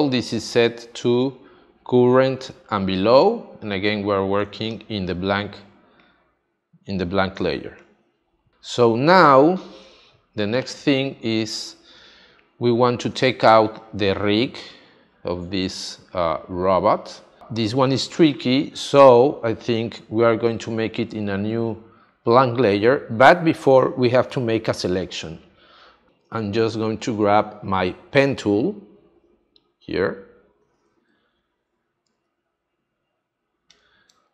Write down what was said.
This is set to current and below, and again we are working in the blank layer. So now the next thing is we want to take out the rig of this robot. This one is tricky, so I think we are going to make it in a new blank layer, but before we have to make a selection. I'm just going to grab my pen tool here,